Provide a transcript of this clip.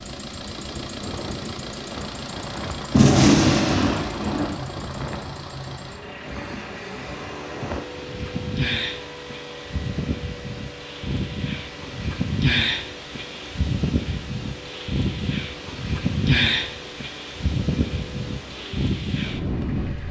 (no speech)